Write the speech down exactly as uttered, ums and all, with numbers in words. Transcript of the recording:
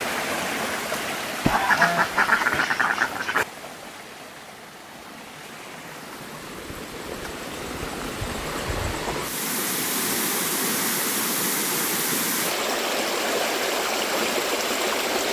(no speech)